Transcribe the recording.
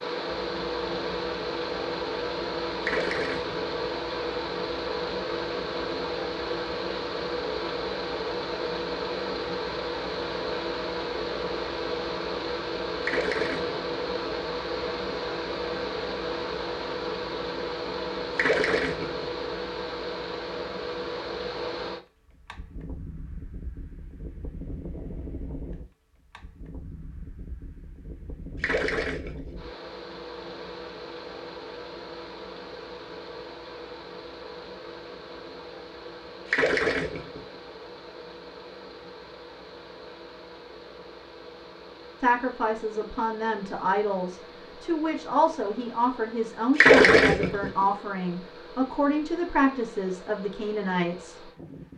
Sacrifices upon them to idols, to which also he offered his own son as a burnt offering, according to the practices of the Canaanites.